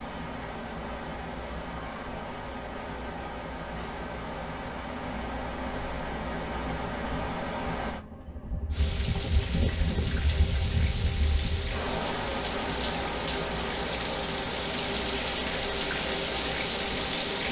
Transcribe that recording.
(no speech)